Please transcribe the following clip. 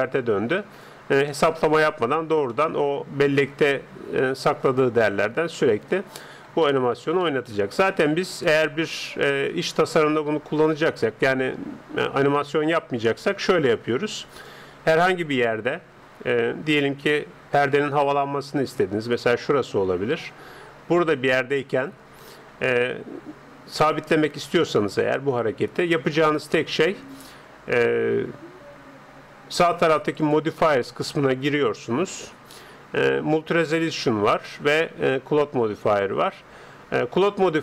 döndü. Hesaplama yapmadan doğrudan o bellekte sakladığı değerlerden sürekli bu animasyonu oynatacak. Zaten biz eğer bir iş tasarımında bunu kullanacaksak, yani animasyon yapmayacaksak şöyle yapıyoruz. Herhangi bir yerde diyelim ki perdenin havalanmasını istediniz. Mesela şurası olabilir. Burada bir yerdeyken sabitlemek istiyorsanız eğer bu hareketi, yapacağınız tek şey sağ taraftaki modifiers kısmına giriyorsunuz. Multi resolution var ve cloud modifier var. Cloud modifier